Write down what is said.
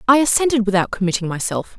I assented without committing myself.